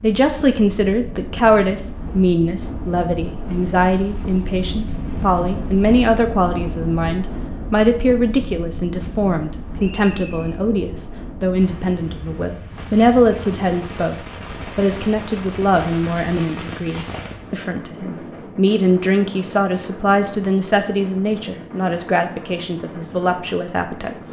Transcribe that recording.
They justly considered that cowardice, meanness, levity, anxiety, impatience, folly, and many other qualities of the mind might appear ridiculous and deformed, contemptible and odious, though independent of the will. Benevolence attends both, but is connected with love in a more eminent degree, different to him. Meat and drink he sought as supplies to the necessities of nature, not as gratifications of his voluptuous appetites.